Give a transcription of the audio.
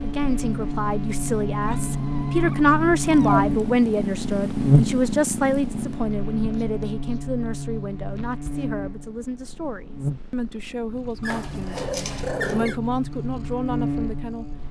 Again, Tink replied, "You silly ass." Peter could not understand why, but Wendy understood, and she was just slightly disappointed when he admitted that he came to the nursery window not to see her, but to listen to stories. Meant to show who was masking. When Command could not draw Nana from the kennel,